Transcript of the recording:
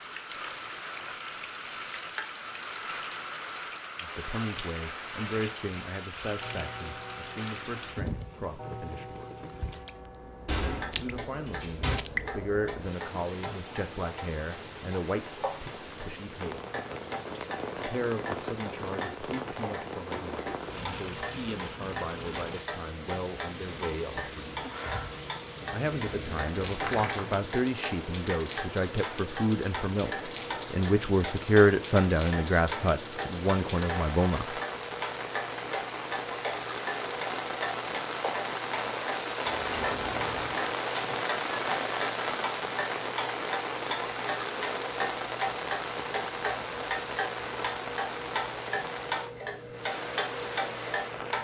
The 20th wave, and very soon I had the satisfaction of seeing the first train cross the finished work. He was a fine-looking man, bigger than a collie, with jet-black hair and a white tipped bushy tail. A pair of sudden charge of blue peanuts for hands, for he and the carbine were by this time well on their way up the east. I happened at the time to have a flock of about 30 sheep and goats, which I kept for food and for milk, and which were secured at sundown in the grass hut at one corner of my boma.